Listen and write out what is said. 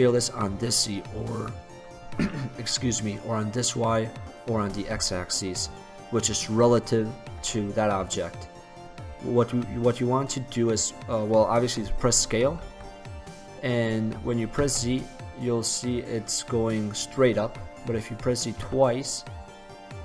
Fearless on this Z, or excuse me, or on this Y, or on the x-axis, which is relative to that object. What you want to do is, well, obviously press scale, and when you press Z, you'll see it's going straight up, but if you press Z twice,